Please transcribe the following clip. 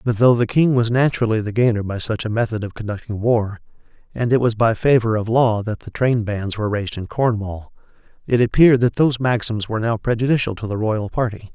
But though the king was naturally the gainer by such a method of conducting war, and it was by favor of law that the train bands were raised in Cornwall, it appeared that those maxims were now prejudicial to the royal party.